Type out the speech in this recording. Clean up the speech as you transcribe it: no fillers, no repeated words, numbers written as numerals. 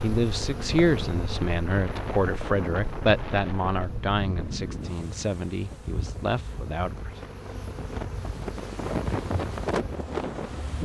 He lived 6 years in this manor at the court of Frederick, but that monarch dying in 1670, he was left without